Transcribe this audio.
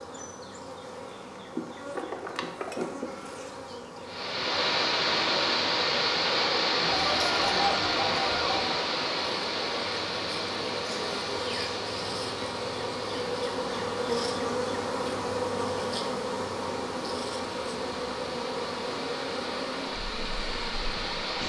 (no speech)